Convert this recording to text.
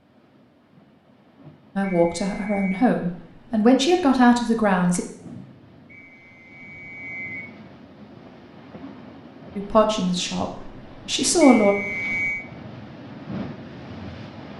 I walked to her own home, and when she had got out of the grounds, in Podgens' shop, she saw Lord